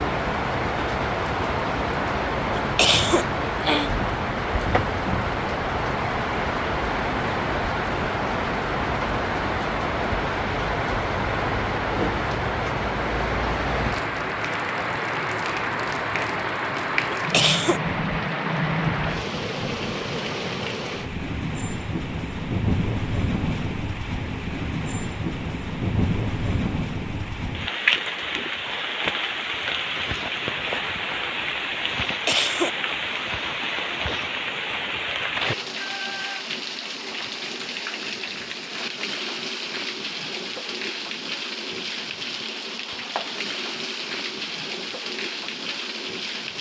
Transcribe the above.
(no speech)